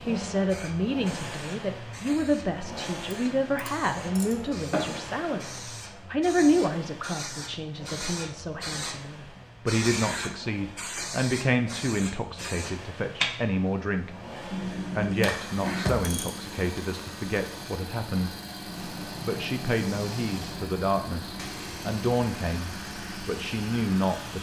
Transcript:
You said at the meeting today that you were the best teacher we'd ever had and moved to raise your salary. I never knew Isaac Croft would change his opinion so handsomely. But he did not succeed, and became too intoxicated to fetch any more drink, and yet not so intoxicated as to forget what had happened. But she paid no heed to the darkness, and dawn came, but she knew not the